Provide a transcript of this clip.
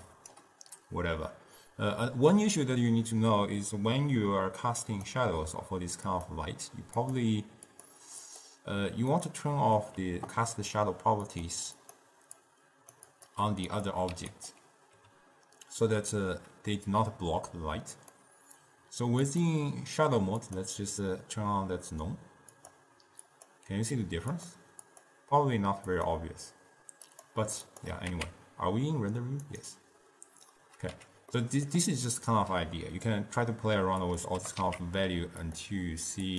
whatever. One issue that you need to know is when you are casting shadows for this kind of light, you probably you want to turn off the cast shadow properties on the other objects so that they do not block the light. So within shadow mode, let's just turn on that none. Can you see the difference? Probably not very obvious, but yeah, anyway. Are we in render view? Yes. Okay, so this is just kind of idea. You can try to play around with all this kind of value until you see